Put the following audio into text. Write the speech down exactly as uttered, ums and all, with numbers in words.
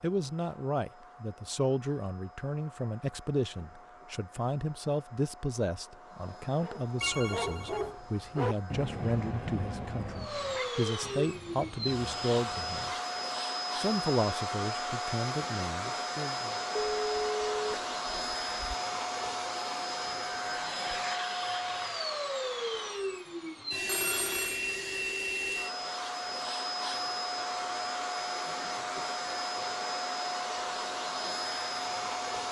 It was not right that the soldier, on returning from an expedition, should find himself dispossessed on account of the services which he had just rendered to his country. His estate ought to be restored to him. Some philosophers pretend that man is